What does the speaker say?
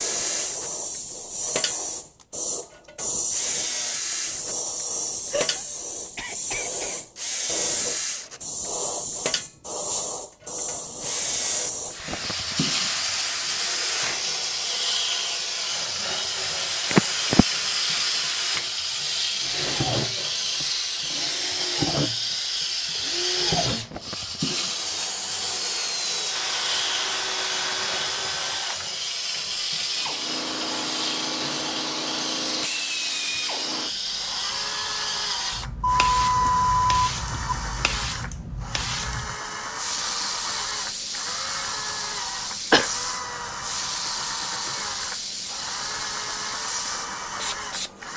(no speech)